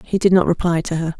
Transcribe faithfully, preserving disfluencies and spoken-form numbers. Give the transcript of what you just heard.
He did not reply to her.